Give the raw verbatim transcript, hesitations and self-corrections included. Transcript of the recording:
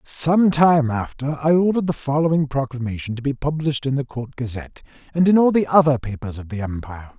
Some time after, I ordered the following proclamation to be published in the Court Gazette, and in all the other papers of the Empire.